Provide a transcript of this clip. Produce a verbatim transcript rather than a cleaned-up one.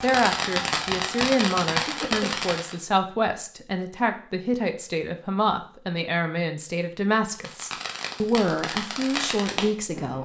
Thereafter, the Assyrian monarchs turned towards the southwest and attacked the Hittite state of Hamath and the Aramaean state of Damascus. We were, a few short weeks ago,